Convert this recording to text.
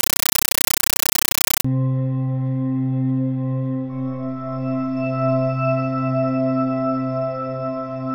(no speech)